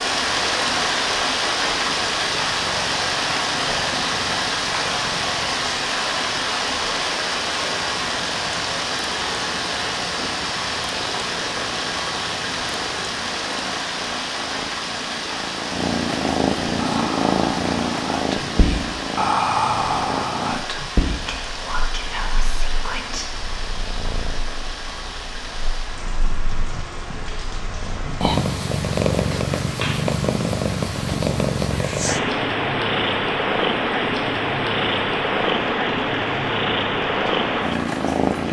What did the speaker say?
(no speech)